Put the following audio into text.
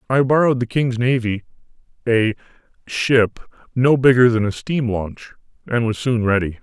I borrowed the King's Navy, a ship no bigger than a steam launch, and was soon ready.